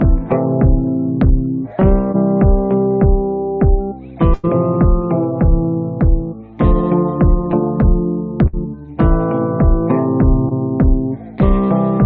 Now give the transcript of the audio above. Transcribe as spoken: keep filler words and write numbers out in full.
(no speech)